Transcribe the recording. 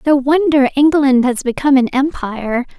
No wonder England has become an empire.